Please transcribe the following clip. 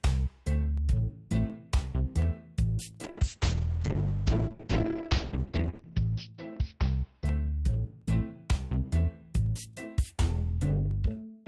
(no speech)